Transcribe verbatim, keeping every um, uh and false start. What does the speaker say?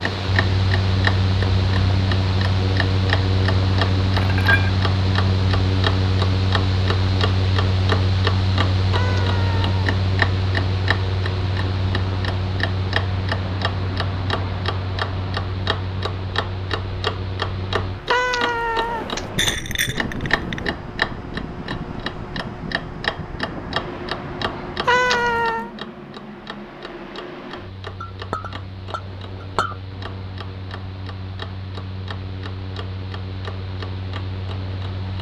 (no speech)